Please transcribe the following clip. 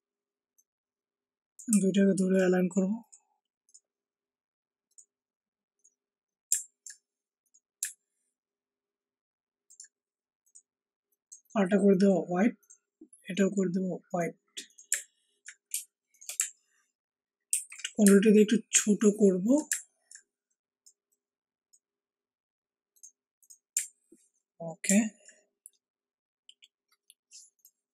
দুইটাকে ধরে অ্যালাইন করব। আরটা করে দেব হোয়াইট, এটাও করে দেব হোয়াইট। কোয়ালিটি দিয়ে একটু ছোট করব। ওকে,